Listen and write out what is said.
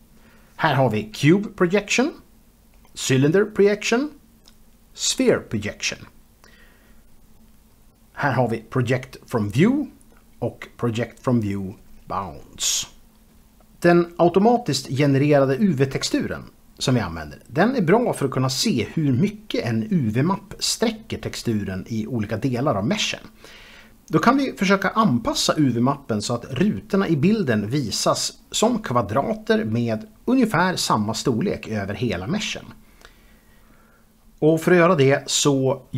Här har vi Cube Projection, Cylinder Projection, Sphere Projection. Här har vi Project from View och Project from View Bounce. Den automatiskt genererade UV-texturen som vi använder, den är bra för att kunna se hur mycket en UV-mapp sträcker texturen i olika delar av meshen. Då kan vi försöka anpassa UV-mappen så att rutorna i bilden visas som kvadrater med ungefär samma storlek över hela meshen. Och för att göra det så